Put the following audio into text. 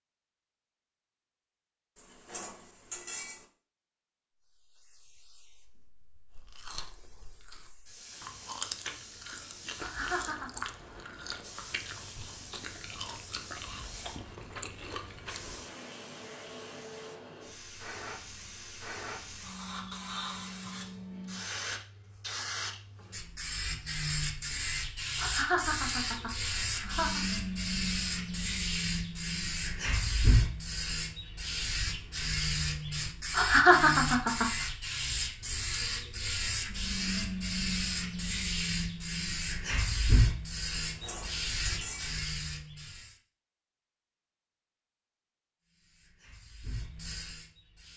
(no speech)